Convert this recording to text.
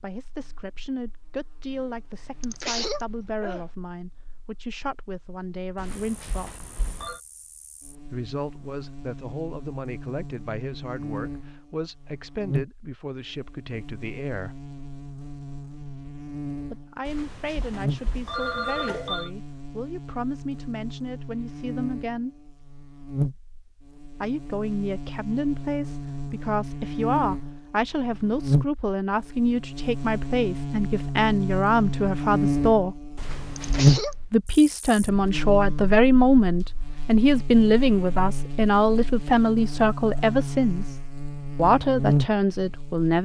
By his description, a good deal like the second-size double barrel of mine, which you shot with one day around Winthrop. The result was that the whole of the money collected by his hard work was expended before the ship could take to the air. But I am afraid, and I should be so very sorry. Will you promise me to mention it when you see them again? Are you going near Camden Place? Because if you are, I shall have no scruple in asking you to take my place and give Anne your arm to her father's door. The Peace turned him on shore at the very moment, and he has been living with us in our little family circle ever since. Water that turns it will never